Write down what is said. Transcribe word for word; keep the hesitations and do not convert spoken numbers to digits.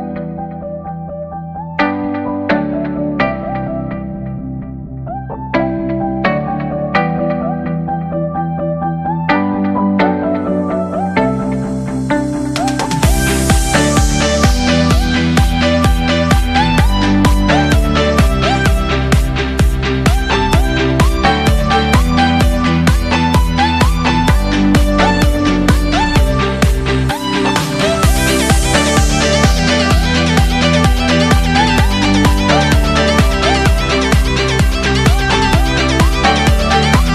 (no speech)